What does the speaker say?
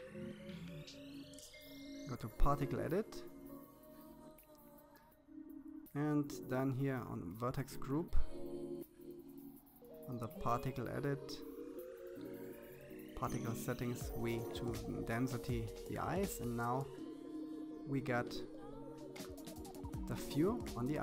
Go to particle edit. And then here on vertex group, on the particle edit, particle settings, we choose density, the eyes, and now we got the few on the